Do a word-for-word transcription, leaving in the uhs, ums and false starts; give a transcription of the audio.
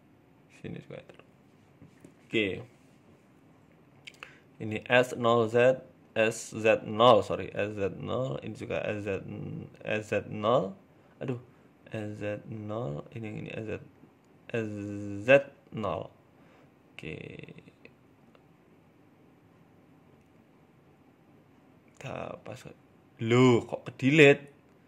Sini juga enter. Oke. Ini S nol Z, S Z nol, sorry, S Z nol, ini juga S Z S Z nol. Aduh, S Z nol, ini ini S Z S Z nol. Oke. Kita pas. Loh, kok ke delete?